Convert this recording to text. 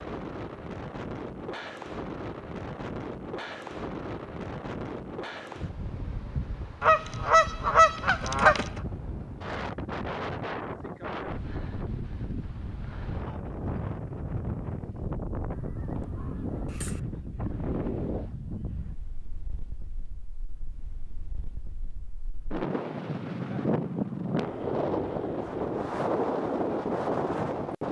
(no speech)